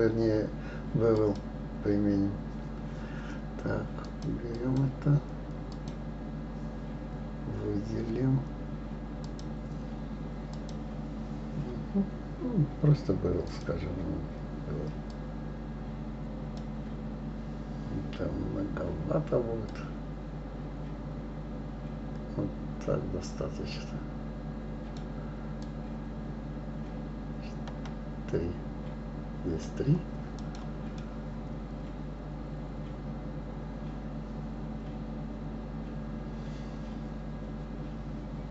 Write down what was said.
вернее, Bevel применим. Так, берем это, выделим. Просто Bevel, скажем. Там многовато будет. Вот так достаточно. 3. Здесь 3.